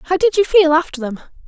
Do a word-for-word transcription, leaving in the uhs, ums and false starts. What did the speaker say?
How did you feel after them?